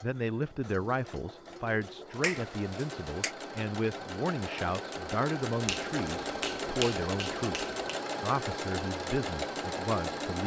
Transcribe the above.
Then they lifted their rifles, fired straight at the Invincibles, and with warning shouts darted among the trees toward their own troops, the officer whose business it was to lead.